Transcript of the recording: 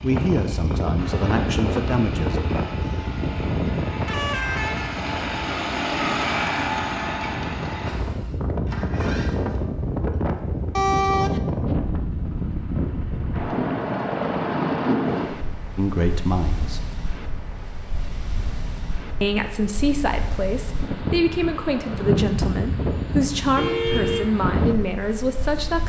We hear sometimes of an action for damages. In great minds. At some seaside place, they became acquainted with a gentleman, whose charming person, mind, and manners was such that